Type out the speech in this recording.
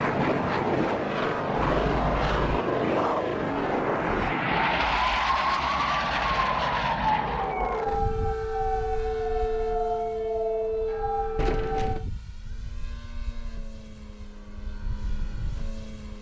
(no speech)